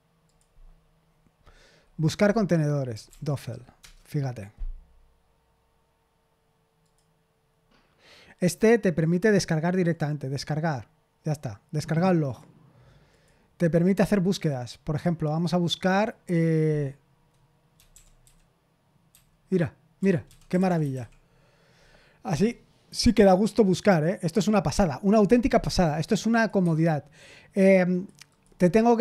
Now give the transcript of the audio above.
Buscar contenedores, Doffel, fíjate. Este te permite descargar directamente, descargar, ya está, descargar el log. Te permite hacer búsquedas, por ejemplo, vamos a buscar... Mira, mira, qué maravilla. Así sí que da gusto buscar, ¿eh? Esto es una pasada, una auténtica pasada, esto es una comodidad. Te tengo que